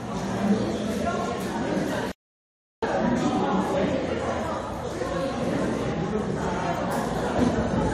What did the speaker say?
(no speech)